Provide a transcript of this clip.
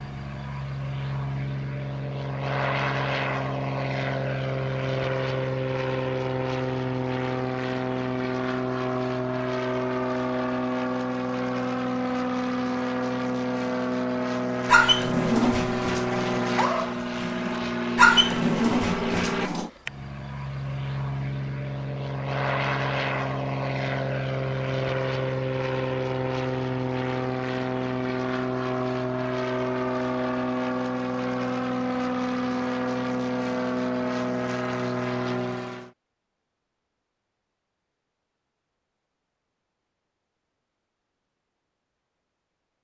(no speech)